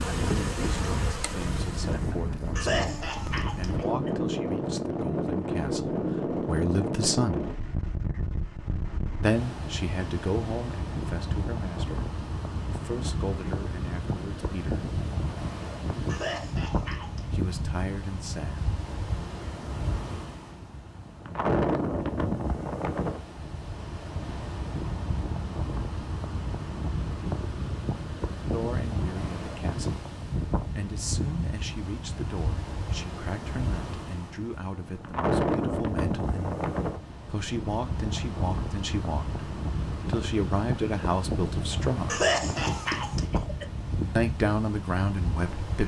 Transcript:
I believe these things had set forth once more, and walked till she reached the golden castle, where lived the sun. Then she had to go home and confess to her master, who first scolded her and afterwards beat her. He was tired and sad. Sore and weary in the castle, and as soon as she reached the door, she cracked her nut and drew out of it the most beautiful mantle in the world. So she walked and she walked and she walked, till she arrived at a house built of straw. Sank down on the ground and wept bitterly.